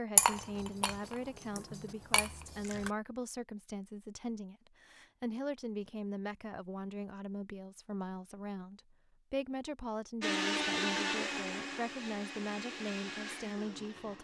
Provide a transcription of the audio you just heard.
had contained an elaborate account of the bequest and the remarkable circumstances attending it, and Hillerton became the mecca of wandering automobiles for miles around. Big metropolitan dailies that wintered their recognized the magic name of Stanley G. Fulton